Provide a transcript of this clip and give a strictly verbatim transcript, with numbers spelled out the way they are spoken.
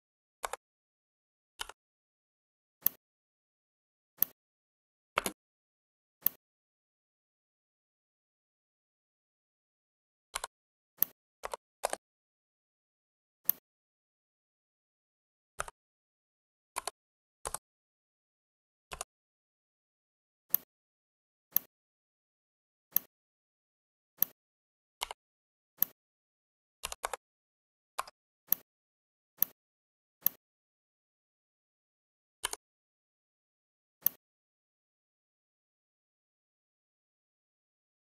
(no speech)